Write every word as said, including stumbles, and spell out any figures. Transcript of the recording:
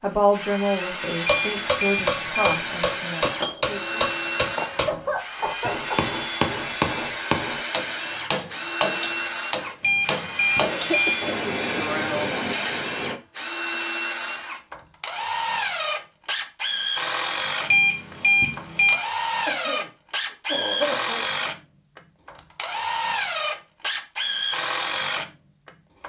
A ball Dremel with a Saint George's cross on the